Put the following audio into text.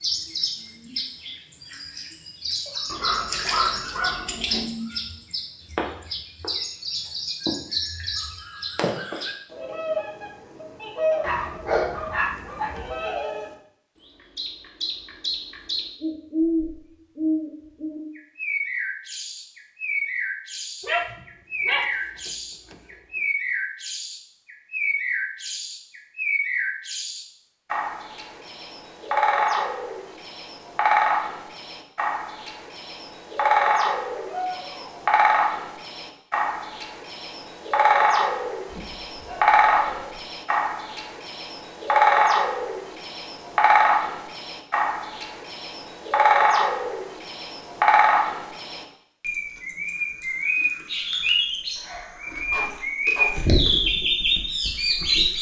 (no speech)